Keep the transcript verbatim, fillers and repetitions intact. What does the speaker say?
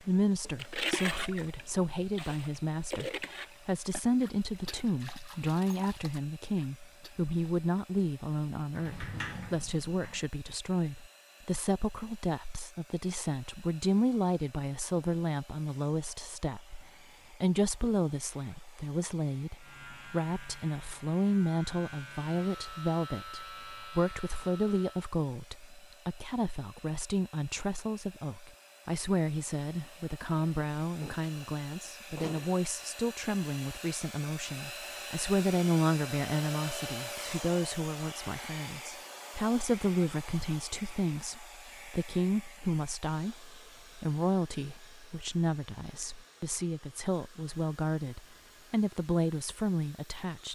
The minister, so feared, so hated by his master, has descended into the tomb, drawing after him the king, whom he would not leave alone on earth, lest his work should be destroyed. The sepulchral depths of the descent were dimly lighted by a silver lamp on the lowest step, and just below this lamp there was laid, wrapped in a flowing mantle of violet velvet, worked with fleur-de-lis of gold, a catafalque resting on trestles of oak. "I swear," he said, with a calm brow and kindly glance, but in a voice still trembling with recent emotion, "I swear that I no longer bear animosity to those who were once my friends. The palace of the Louvre contains two things: the king who must die, and royalty which never dies." To see if its hilt was well guarded, and if the blade was firmly attached